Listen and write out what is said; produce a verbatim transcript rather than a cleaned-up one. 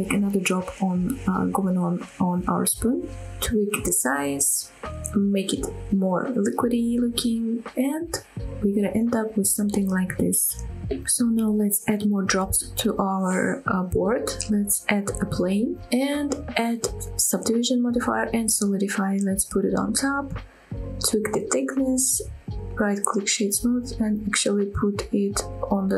Another job on uh, going on on our spoon. Tweak the size, make it more liquidy looking, and we're gonna end up with something like this. So now let's add more drops to our uh, board. Let's add a plane and add subdivision modifier and solidify. Let's put it on top, tweak the thickness, right click shade smooth, and actually put it on the